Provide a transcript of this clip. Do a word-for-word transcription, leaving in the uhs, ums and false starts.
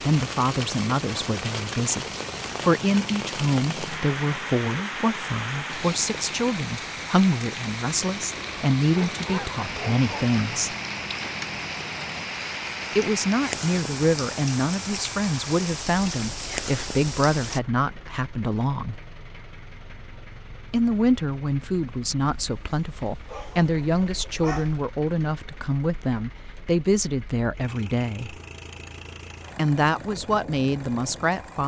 and the fathers and mothers were very busy, for in each home there were four or five or six children, hungry and restless, and needing to be taught many things. It was not near the river, and none of his friends would have found him if Big Brother had not happened along. In the winter, when food was not so plentiful, and their youngest children were old enough to come with them, they visited there every day. And that was what made the muskrat